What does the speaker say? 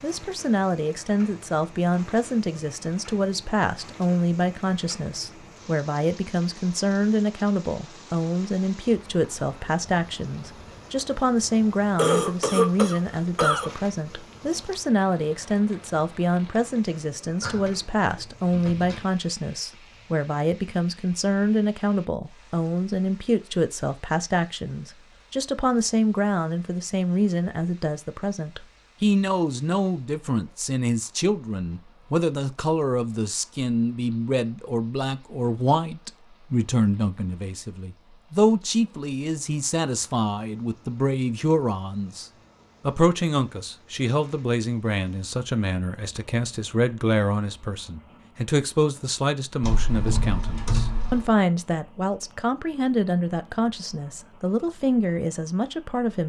This personality extends itself beyond present existence to what is past only by consciousness, whereby it becomes concerned and accountable, owns and imputes to itself past actions, just upon the same ground and for the same reason as it does the present. This personality extends itself beyond present existence to what is past only by consciousness, whereby it becomes concerned and accountable, owns and imputes to itself past actions, just upon the same ground and for the same reason as it does the present. He knows no difference in his children, whether the color of the skin be red or black or white, returned Duncan evasively, though chiefly is he satisfied with the brave Hurons. Approaching Uncas, she held the blazing brand in such a manner as to cast its red glare on his person, and to expose the slightest emotion of his countenance. One finds that, whilst comprehended under that consciousness, the little finger is as much a part of him